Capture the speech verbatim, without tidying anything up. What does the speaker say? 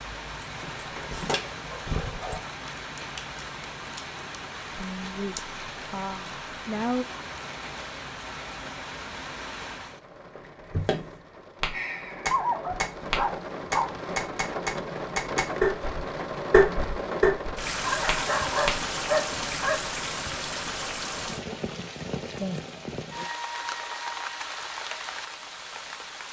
And we are now